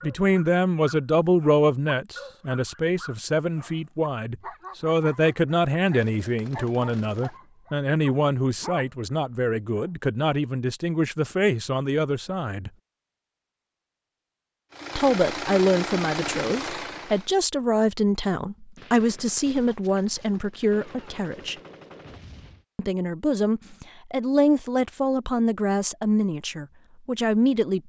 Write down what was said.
Between them was a double row of nets, and a space of 7 feet wide, so that they could not hand anything to one another, and any one whose sight was not very good could not even distinguish the face on the other side. Talbot, I learned from my betrothed, had just arrived in town. I was to see him at once and procure a carriage. Something in her bosom at length let fall upon the grass a miniature, which I immediately